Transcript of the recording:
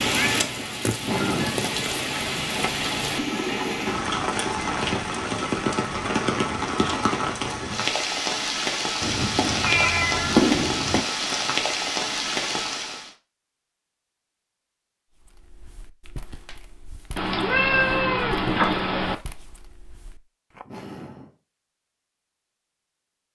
(no speech)